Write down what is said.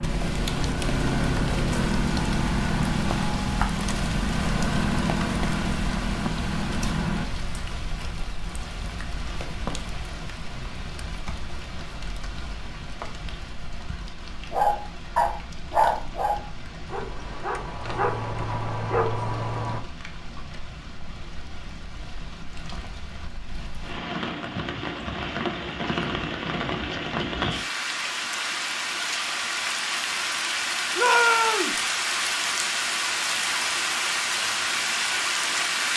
(no speech)